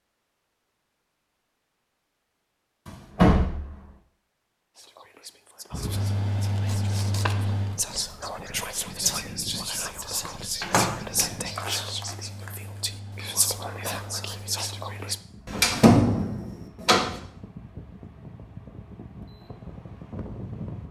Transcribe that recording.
(no speech)